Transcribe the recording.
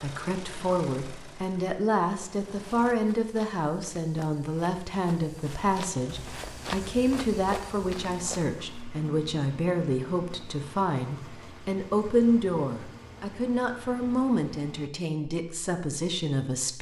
I crept forward, and at last, at the far end of the house and on the left hand of the passage, I came to that for which I searched, and which I barely hoped to find, an open door. I could not for a moment entertain Dick's supposition of a